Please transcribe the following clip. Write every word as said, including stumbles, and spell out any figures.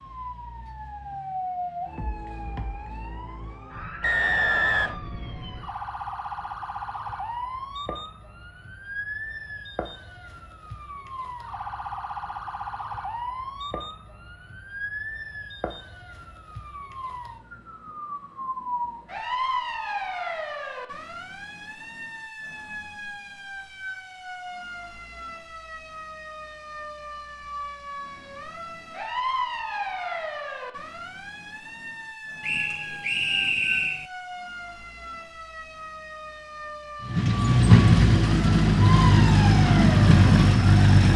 (no speech)